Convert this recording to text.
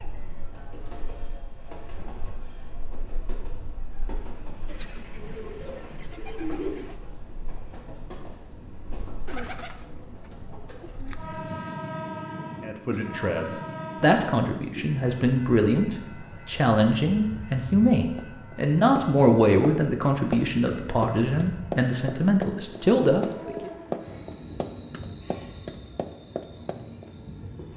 Footed Treb. That contribution has been brilliant, challenging, and humane, and not more wayward than the contribution of the partisan and the sentimentalist. Tilda.